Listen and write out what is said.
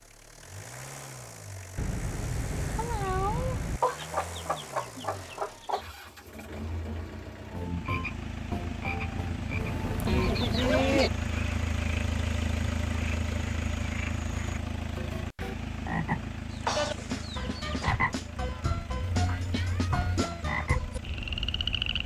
(no speech)